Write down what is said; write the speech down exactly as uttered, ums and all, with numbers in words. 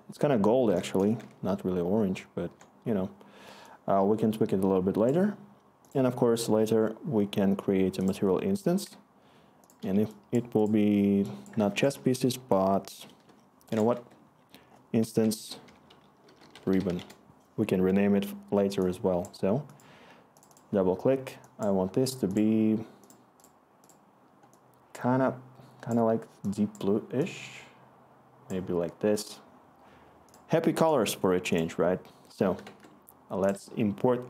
It's kind of gold actually, not really orange, but you know, uh, we can tweak it a little bit later. And of course later we can create a material instance, and if it will be not chest pieces, but you know what, instance ribbon. We can rename it later as well. So double click. I want this to be kind of kind of like deep blue-ish, maybe like this. Happy colors for a change, right? So uh, let's import